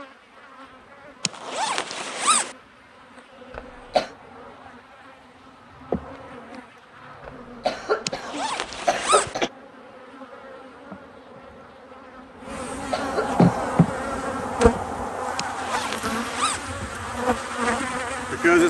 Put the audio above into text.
Because